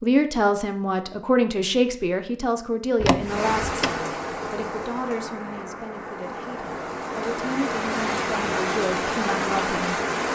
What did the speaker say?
Lear tells him what, according to Shakespeare, he tells Cordelia in the last scene, that if the daughters whom he has benefited hate him, or retain it in him from their youth, cannot love him.